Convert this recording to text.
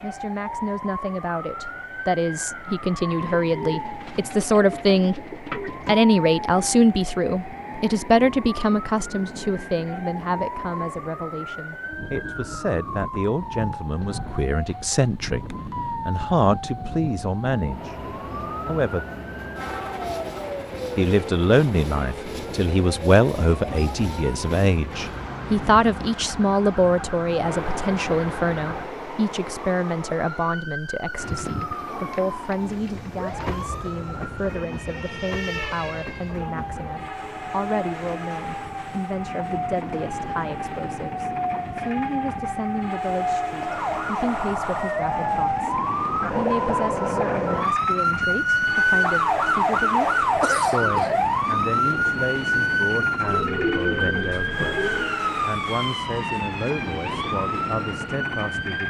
Mr. Max knows nothing about it. That is, he continued hurriedly, it's the sort of thing... At any rate, I'll soon be through. It is better to become accustomed to a thing than have it come as a revelation. It was said that the old gentleman was queer and eccentric, and hard to please or manage. However, he lived a lonely life till he was well over 80 years of age. He thought of each small laboratory as a potential inferno, each experimenter a bondman to ecstasy, the whole frenzied, gasping scheme a furtherance of the fame and power of Henry Maximov, already world-known, inventor of the deadliest high explosives. Soon he was descending the village street, keeping pace with his rapid thoughts. He may possess a certain masculine trait, a kind of secretiveness. Boy, and then each lays his broad hand on Vendale's breast, and one says in a low voice, while the other steadfastly